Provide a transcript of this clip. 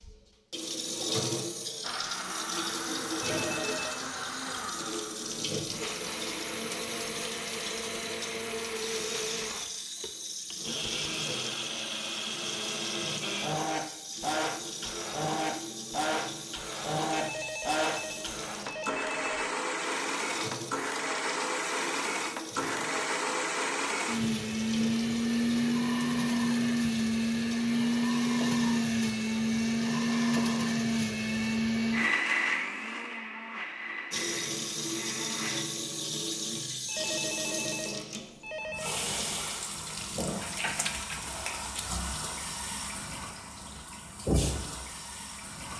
(no speech)